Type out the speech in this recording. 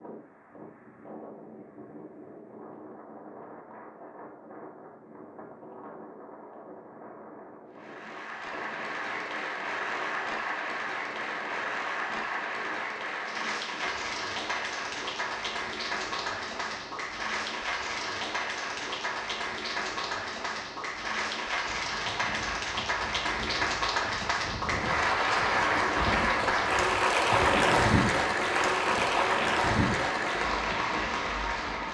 (no speech)